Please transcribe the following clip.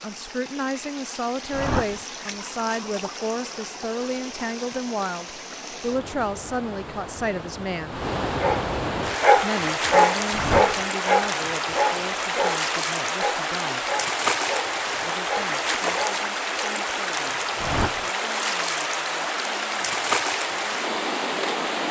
On scrutinizing the solitary waste on the side where the forest was thoroughly entangled and wild, Boulatruelle suddenly caught sight of his man. Many, finding themselves under the muzzle of this ferocious dog, did not wish to die. Others went, pressed against the chain before them, shouting their names as rapidly and loudly as they could.